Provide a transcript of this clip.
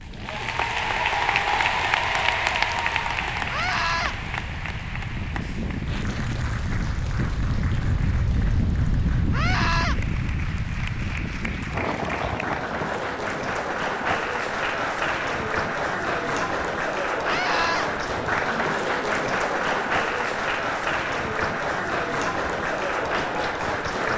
(no speech)